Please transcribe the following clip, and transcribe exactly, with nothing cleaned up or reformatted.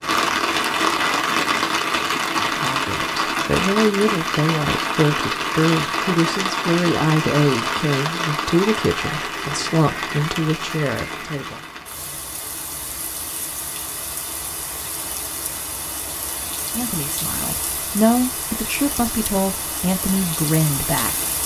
But very little daylight filtered through. Lucy's blurry-eyed aide came into the kitchen and slumped into a chair at the table. Anthony smiled. No, but the truth must be told, Anthony grinned back.